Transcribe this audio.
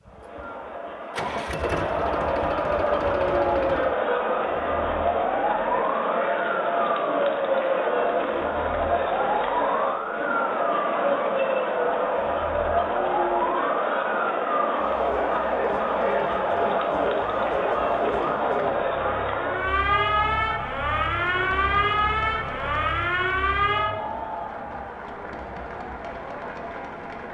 (no speech)